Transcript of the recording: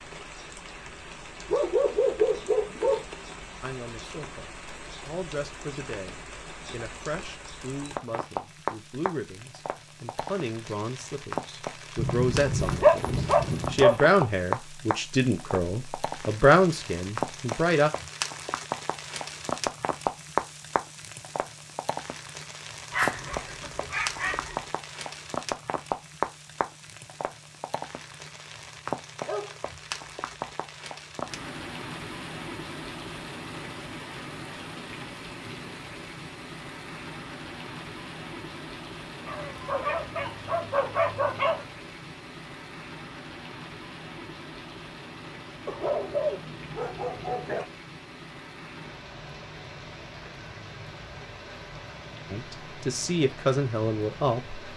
Lying on the sofa, all dressed for the day, in a fresh blue muslin with blue ribbons and cunning bronze slippers with rosettes on them. She had brown hair, which didn't curl, a brown skin, and bright eyes. To see if Cousin Helen were up